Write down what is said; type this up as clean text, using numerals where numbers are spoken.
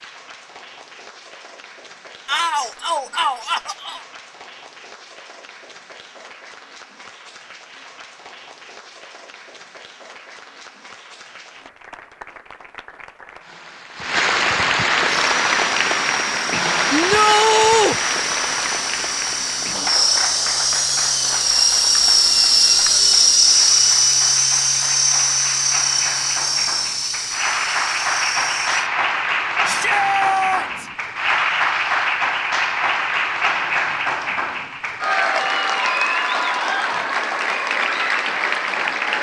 Ow! Ow! Ow! Ow! Ow!